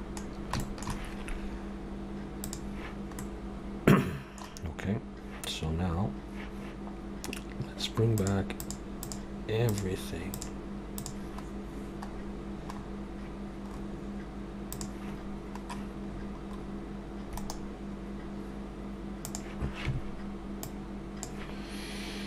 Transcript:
Okay, so now let's bring back everything.